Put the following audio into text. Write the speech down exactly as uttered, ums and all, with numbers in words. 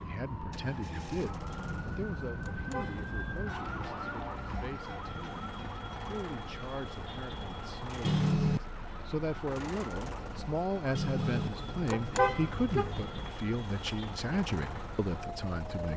He hadn't pretended he did, but there was a purity of reproach in his face and tone, purity charged apparently with sorrow, so that for a little, small as had been his claim, he couldn't but feel that she exaggerated at the time to make